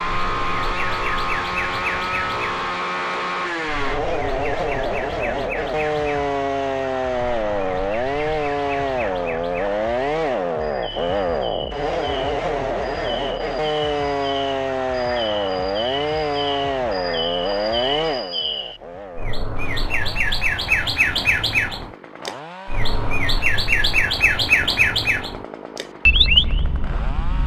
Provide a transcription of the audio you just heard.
(no speech)